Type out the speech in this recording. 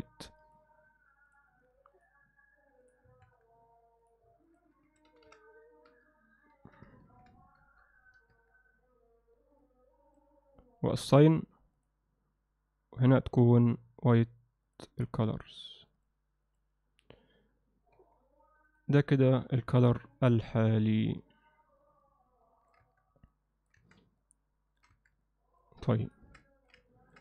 والساين، وهنا تكون وايت الكالرز. ده كده الكالر الحالي. طيب